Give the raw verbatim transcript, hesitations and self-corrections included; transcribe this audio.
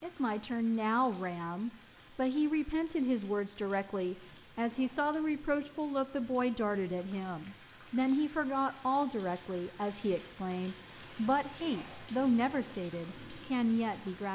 "It's my turn now, Ram." But he repented his words directly, as he saw the reproachful look the boy darted at him. Then he forgot all directly, as he exclaimed, "But hate, though never sated, can yet be gratified."